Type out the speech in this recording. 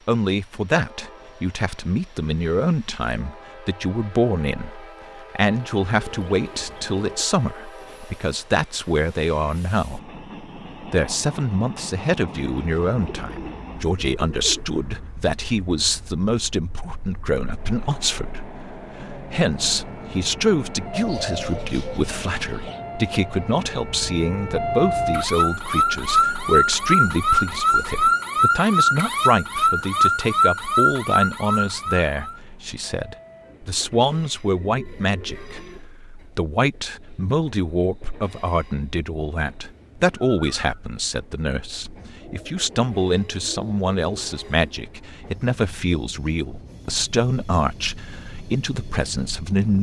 Only for that, you'd have to meet them in your own time that you were born in. And you'll have to wait till it's summer, because that's where they are now. They're 7 months ahead of you in your own time. Georgie understood that he was the most important grown-up in Oxford. Hence, he strove to gild his rebuke with flattery. Dickie could not help seeing that both these old creatures were extremely pleased with him. "The time is not ripe for thee to take up all thine honours there," she said. The swans were white magic. The white Mouldiwarp of Arden did all that. "That always happens," said the nurse. "If you stumble into someone else's magic, it never feels real. A stone arch into the presence of an